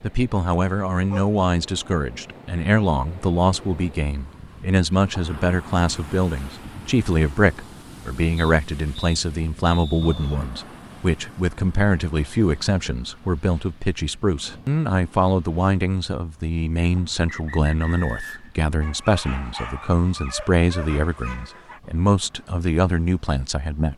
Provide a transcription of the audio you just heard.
The people, however, are in no wise discouraged, and ere long the loss will be gained, inasmuch as a better class of buildings, chiefly of brick, are being erected in place of the inflammable wooden ones, which, with comparatively few exceptions, were built of pitchy spruce. I followed the windings of the main central glen on the north, gathering specimens of the cones and sprays of the evergreens, and most of the other new plants I had met.